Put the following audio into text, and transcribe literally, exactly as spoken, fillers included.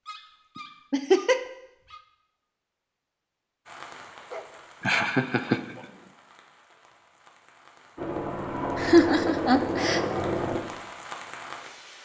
(no speech)